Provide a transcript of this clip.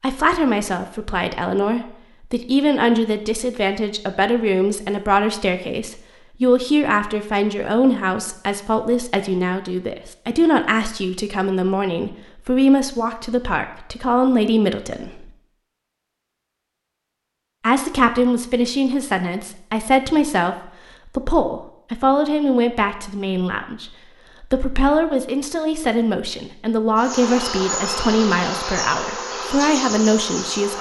"I flatter myself," replied Eleanor, "that even under the disadvantage of better rooms and a broader staircase, you will hereafter find your own house as faultless as you now do this. I do not ask you to come in the morning, for we must walk to the park to call on Lady Middleton." As the captain was finishing his sentence, I said to myself, "The pole." I followed him and went back to the main lounge. The propeller was instantly set in motion, and the log gave our speed as 20 miles per hour. For I have a notion she is